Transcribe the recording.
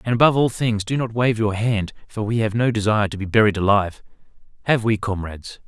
And above all things, do not wave your hand, for we have no desire to be buried alive. Have we, comrades?